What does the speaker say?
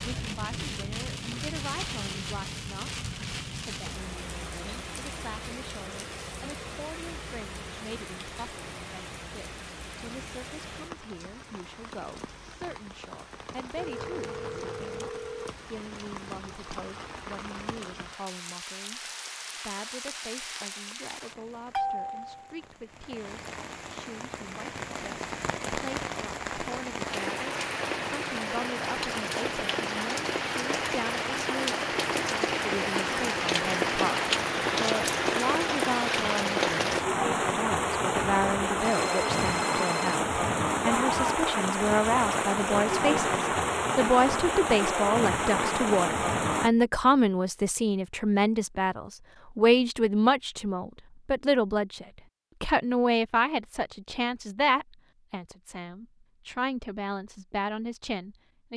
We can buy some dinner and get a ride home you'd like to not. Said that Indian old woman, with a slap on the shoulder and a cordial grin which made it impossible to make it fit. When the circus comes here, you shall go. Certain sure. And Betty too, said Billy, feeling mean while he proposed what he knew was a hollow mockery. Bad with a face as red as a lobster and streaked with tears, shoes and white sweat, plate like torn as a dagger, something bundled up in his apron and nose shoes down at his knees. It was a mistake on Betty's part. The large revolver on the wrist at once with devouring the bill which Sam still held, and her suspicions were aroused by the boys' faces. The boys took to baseball like ducks to water, and the common was the scene of tremendous battles, waged with much tumult, but little bloodshed. "Cutting away if I had such a chance as that," answered Sam, trying to balance his bat on his chin, and